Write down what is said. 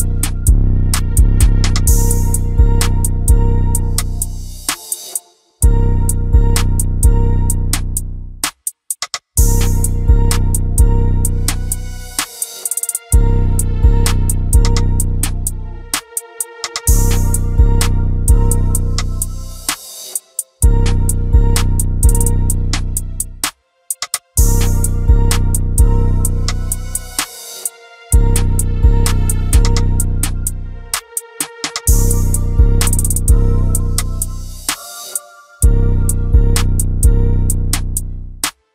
(no speech)